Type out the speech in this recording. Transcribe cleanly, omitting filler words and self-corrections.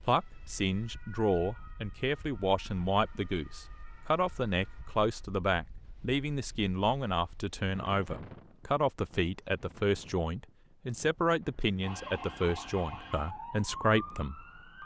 Pluck, singe, draw, and carefully wash and wipe the goose. Cut off the neck close to the back, leaving the skin long enough to turn over. Cut off the feet at the first joint and separate the pinions at the first joint and scrape them.